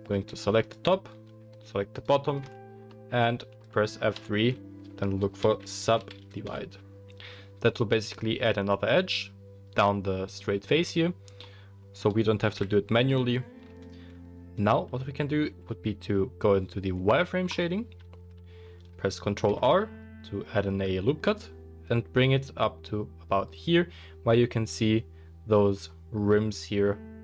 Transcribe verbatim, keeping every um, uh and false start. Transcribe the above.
I'm going to select the top, select the bottom, and press F three, then look for subdivide. That will basically add another edge down the straight face here, so we don't have to do it manually. Now what we can do would be to go into the wireframe shading, press control R to add an A loop cut, and bring it up to about here, where you can see those rims here